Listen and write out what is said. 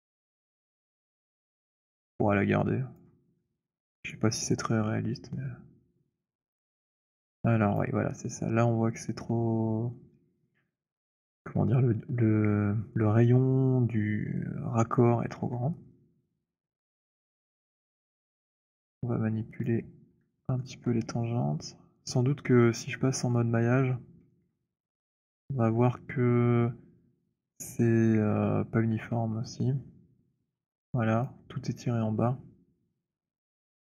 On pourra la garder. Je sais pas si c'est très réaliste, mais... Alors oui, voilà, c'est ça. Là on voit que c'est trop... Comment dire, le rayon du raccord est trop grand. On va manipuler un petit peu les tangentes. Sans doute que si je passe en mode maillage, on va voir que c'est pas uniforme aussi. Voilà, tout est tiré en bas.